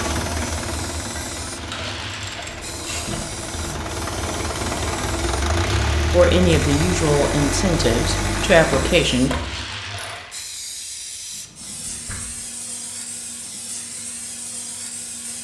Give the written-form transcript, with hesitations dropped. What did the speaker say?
or any of the usual incentives to application,